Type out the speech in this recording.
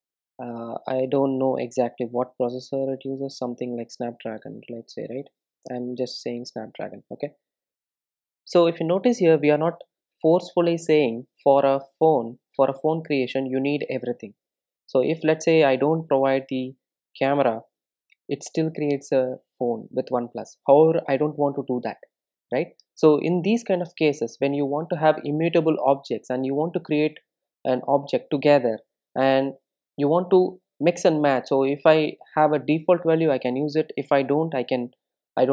I don't know exactly what processor it uses, something like Snapdragon, let's say, right? I'm just saying Snapdragon, okay? So if you notice here, we are not forcefully saying for a phone creation, you need everything. So if let's say I don't provide the camera, it still creates a phone with OnePlus. However, I don't want to do that, right? So in these kind of cases, when you want to have immutable objects and you want to create an object together and you want to mix and match, so if I have a default value, I can use it. If I don't, I don't